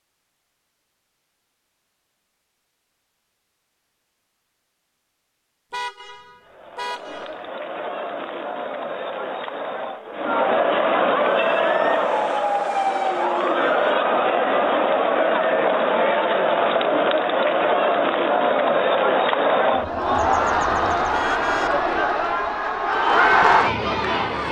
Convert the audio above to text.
(no speech)